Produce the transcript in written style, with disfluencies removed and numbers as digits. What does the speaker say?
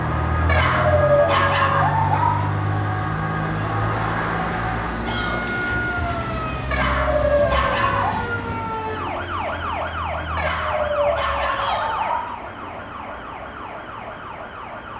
(no speech)